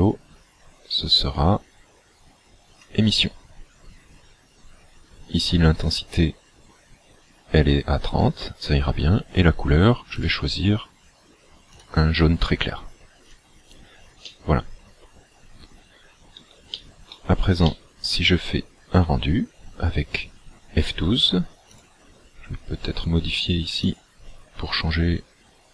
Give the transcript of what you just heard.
ce sera émission. Ici l'intensité elle est à 30, ça ira bien, et la couleur, je vais choisir un jaune très clair. Voilà. À présent, si je fais un rendu avec F12, je vais peut-être modifier ici pour changer